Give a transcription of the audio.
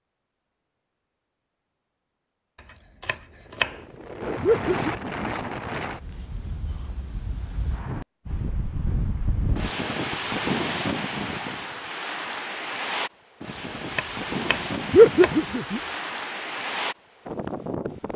(no speech)